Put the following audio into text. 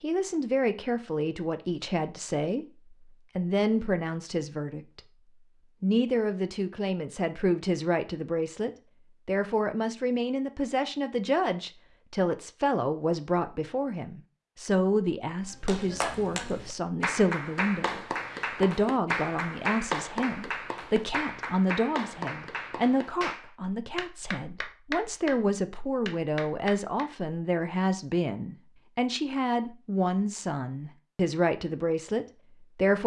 He listened very carefully to what each had to say, and then pronounced his verdict. Neither of the two claimants had proved his right to the bracelet, therefore it must remain in the possession of the judge till its fellow was brought before him. So the ass put his 4 hoofs on the sill of the window. The dog got on the ass's head, the cat on the dog's head, and the cock on the cat's head. Once there was a poor widow, as often there has been, and she had 1 son. His right to the bracelet, therefore